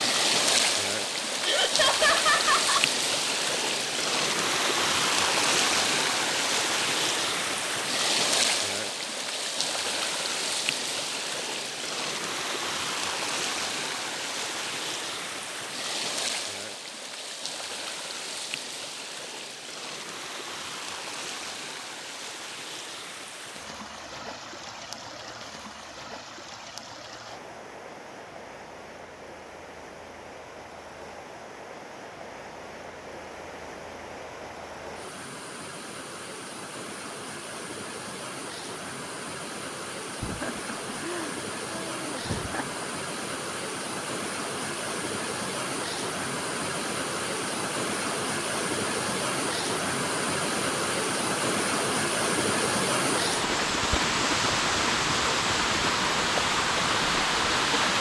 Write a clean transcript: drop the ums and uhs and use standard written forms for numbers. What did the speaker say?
(no speech)